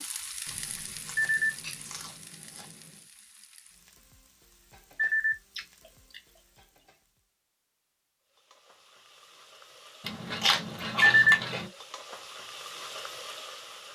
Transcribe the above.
(no speech)